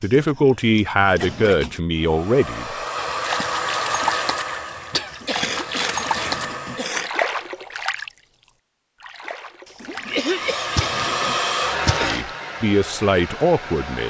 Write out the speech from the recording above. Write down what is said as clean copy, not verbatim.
The difficulty had occurred to me already. Be a slight awkwardness.